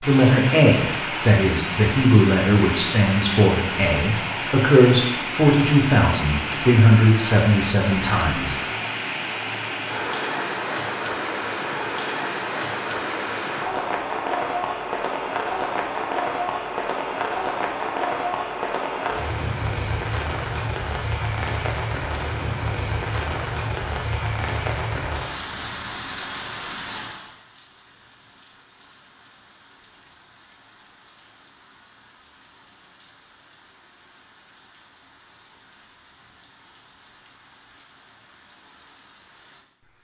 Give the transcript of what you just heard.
The letter A, that is, the Hebrew letter which stands for A, occurs 42,377 times.